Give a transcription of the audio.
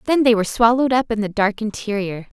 Then they were swallowed up in the dark interior.